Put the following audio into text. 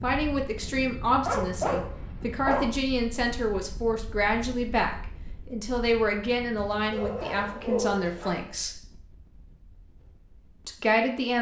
Fighting with extreme obstinacy, the Carthaginian center was forced gradually back until they were again in a line with the Africans on their flanks. Guided the